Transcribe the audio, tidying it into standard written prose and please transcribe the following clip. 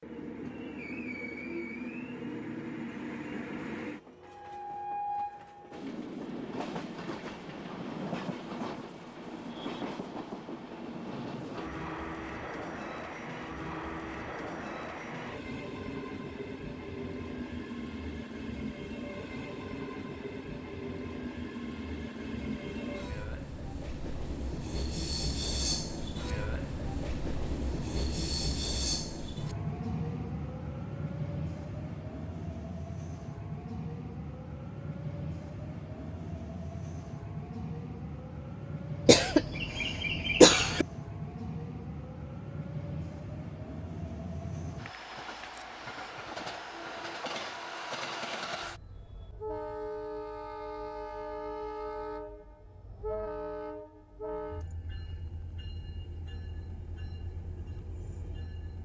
(no speech)